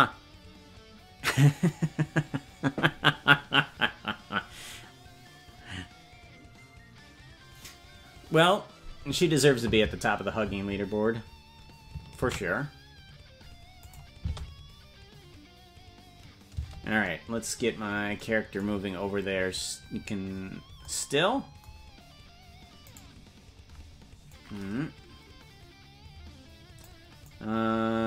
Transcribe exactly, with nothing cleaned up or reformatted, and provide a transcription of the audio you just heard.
Well, she deserves to be at the top of the hugging leaderboard. For sure. Alright, let's get my character moving over there. You can... Still? Hmm. Uh...